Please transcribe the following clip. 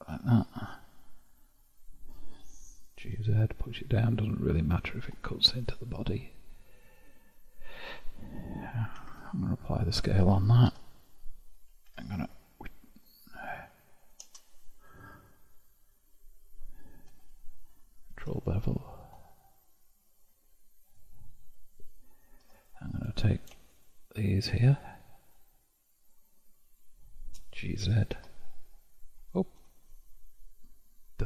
like that. GZ, push it down, doesn't really matter if it cuts into the body. I'm going to apply the scale on that. I'm going to control bevel. I'm going to take these here. GZ.